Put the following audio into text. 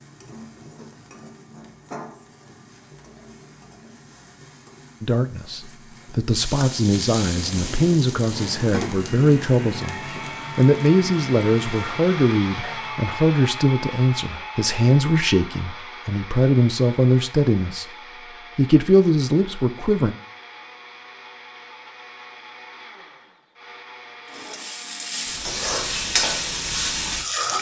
darkness, that the spots in his eyes and the pains across his head were very troublesome, and that Maisie's letters were hard to read and harder still to answer. His hands were shaking, and he prided himself on their steadiness. He could feel that his lips were quivering.